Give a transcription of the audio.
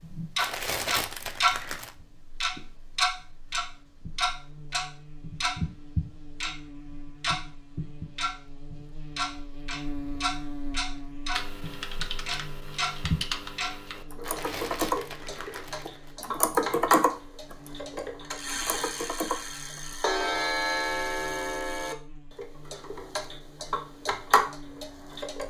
(no speech)